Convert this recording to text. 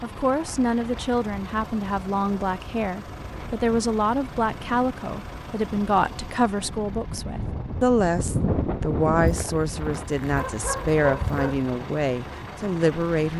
Of course, none of the children happened to have long black hair, but there was a lot of black calico that had been got to cover school books with. Nevertheless, the wise sorceress did not despair of finding a way to liberate